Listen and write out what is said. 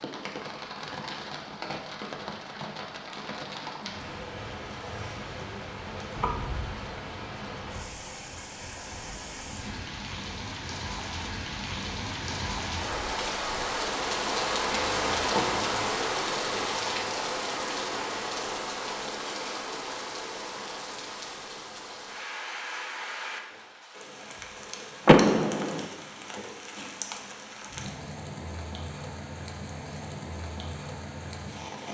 (no speech)